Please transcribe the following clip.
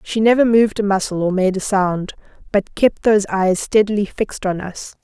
She never moved a muscle or made a sound, but kept those eyes steadily fixed on us.